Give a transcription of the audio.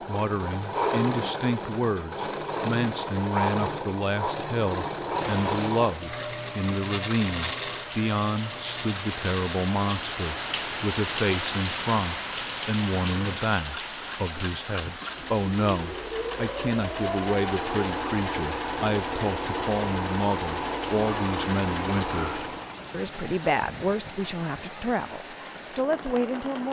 Muttering indistinct words, Manston ran up the last hill, and below, in the ravine beyond, stood the terrible monster, with a face in front and one in the back of his head. "Oh no, I cannot give away the pretty creature I have taught to call me mother all these many winters. It's pretty bad. Worst, we shall have to travel. So let's wait until morning.